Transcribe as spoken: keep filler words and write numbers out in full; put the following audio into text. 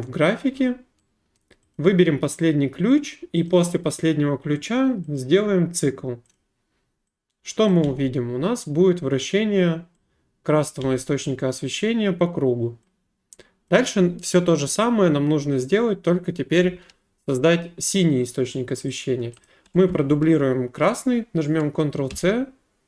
в графике, выберем последний ключ и после последнего ключа сделаем цикл. Что мы увидим? У нас будет вращение красного источника освещения по кругу. Дальше все то же самое нам нужно сделать, только теперь создать синий источник освещения. Мы продублируем красный, нажмем контрол-C,